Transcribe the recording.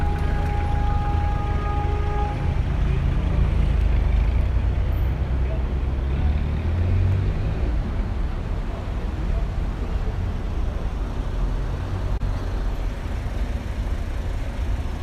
(no speech)